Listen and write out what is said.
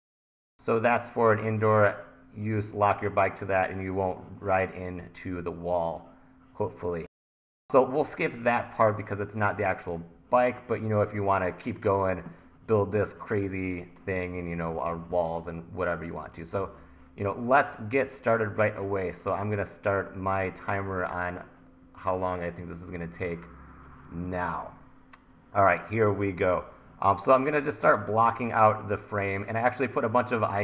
So that's for an indoor use. Lock your bike to that and you won't ride into the wall, hopefully. So we'll skip that part because it's not the actual bike, but you know, if you want to keep going, build this crazy thing and, you know, on walls and whatever you want to. So, you know, let's get started right away. So I'm going to start my timer on how long I think this is going to take now. All right, here we go. So I'm going to just start blocking out the frame, and I actually put a bunch of